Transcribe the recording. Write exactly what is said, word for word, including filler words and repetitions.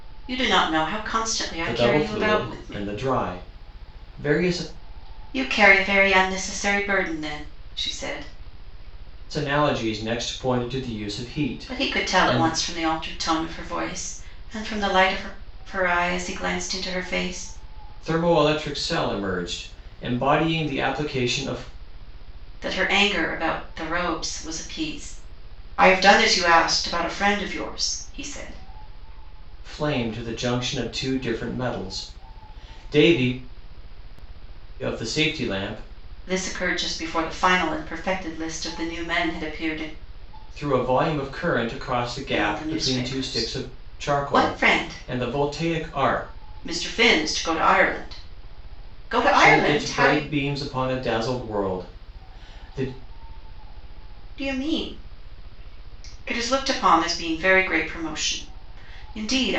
You do not know how constantly I the carry you about with me. And the dry. Various... You carry a very unnecessary burden, then, she said. Analogies next pointed to the use of heat. But he could tell at once from the altered tone of her voice, and from the light of her, her eye as he glanced into her face. Thermoelectric cell emerged, embodying the application of... That her anger about the robes was appeased. I have done as you asked about a friend of yours, he said. Flame to the junction of two different metals. Davy, of the safety lamp... This occurred just before the final and perfected list of the new men had appeared in... Through a volume of current across the gap the between two sticks of charcoal. What friend? And the voltaic arc. Mister Finn is to go to Ireland. Go to Ireland? Its bright beams upon a dazzled world. The... What do you mean? It is looked upon as being very great promotion. Indeed,